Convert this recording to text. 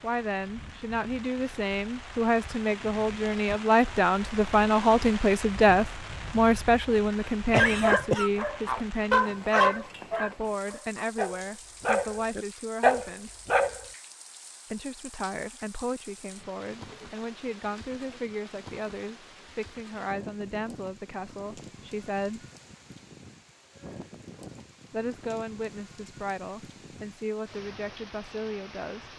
Why then, should not he do the same, who has to make the whole journey of life down to the final halting place of death, more especially when the companion has to be his companion in bed, at board, and everywhere, as the wife is to her husband? Interest retired, and Poetry came forward, and when she had gone through her figures like the others, fixing her eyes on the damsel of the castle, she said, "Let us go and witness this bridal, and see what the rejected Basilio does."